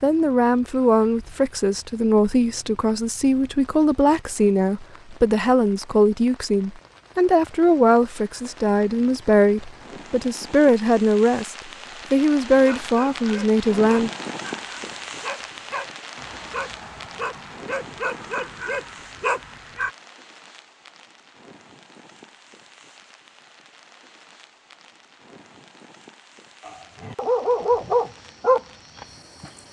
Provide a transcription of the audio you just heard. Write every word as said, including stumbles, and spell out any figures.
Then the ram flew on with Phrixus to the northeast across the sea which we call the Black Sea now, but the Hellens call it Euxine. And after a while Phrixus died and was buried, but his spirit had no rest, for he was buried far from his native land.